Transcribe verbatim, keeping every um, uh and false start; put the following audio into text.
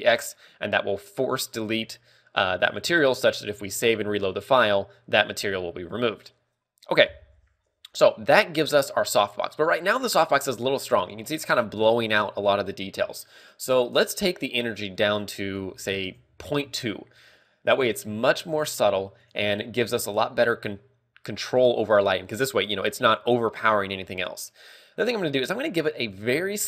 X, and that will force delete uh, that material such that if we save and reload the file, that material will be removed. Okay, so that gives us our softbox. But right now the softbox is a little strong. You can see it's kind of blowing out a lot of the details. So let's take the energy down to, say, zero point two. That way it's much more subtle and it gives us a lot better con control over our lighting, because this way, you know, it's not overpowering anything else. The other thing I'm going to do is I'm going to give it a very